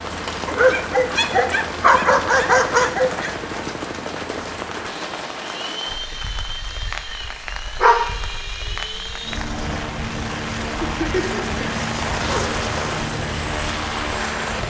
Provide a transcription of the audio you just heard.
(no speech)